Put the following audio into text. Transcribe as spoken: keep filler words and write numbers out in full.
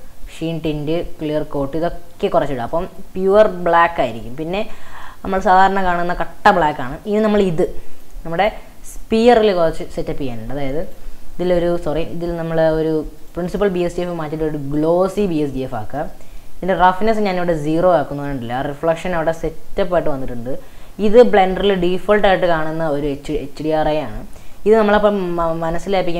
Sheen tint, clear coat, ഇതൊക്കെ കുറച്ചിടുക. അപ്പം pure black ആയിരിക്കും. പിന്നെ നമ്മൾ സാധാരണ കാണുന്ന കട്ട ബ്ലാക്കാണ്. ഇനി നമ്മൾ ഇത് നമ്മുടെ സ്പിയറിൽ കുറച്ച് സെറ്റപ്പ് ചെയ്യാനുണ്ട്. അതായത് ഇതിലൊരു സോറി ഇതിൽ നമ്മൾ ഒരു principal B S D F മാറ്റിയിട്ട് ഒരു glossy B S D F ആക്കുക. ഇതിൻ്റെ റഫ്നെസ് ഞാനിവിടെ സീറോ ആക്കുന്നുണ്ടില്ല. റിഫ്ലക്ഷൻ അവിടെ സെറ്റപ്പായിട്ട് വന്നിട്ടുണ്ട്. ഇത് ബ്ലെൻഡറിൽ ഡീഫോൾട്ടായിട്ട് കാണുന്ന ഒരു H H D R I ആണ്. ഇത് നമ്മളപ്പം മനസ്സിലാപ്പിക്കാൻ